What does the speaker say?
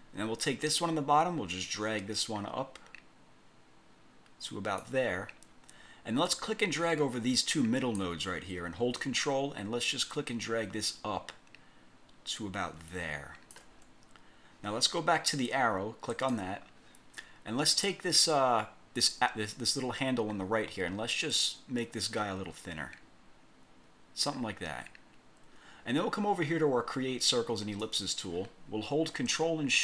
And we'll take this one on the bottom, we'll just drag this one up to about there. And let's click and drag over these two middle nodes right here and hold Control, and let's just click and drag this up to about there. Now let's go back to the arrow, click on that, and let's take this this little handle on the right here, and let's just make this guy a little thinner. Something like that. And then we'll come over here to our Create Circles and Ellipses tool. We'll hold Control and